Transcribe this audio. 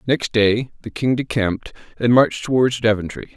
Next day, the king decamped and marched towards Daventry.